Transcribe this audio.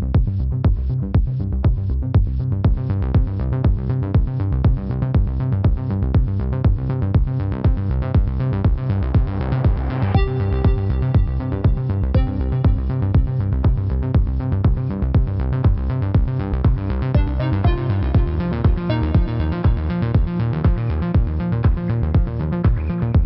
(no speech)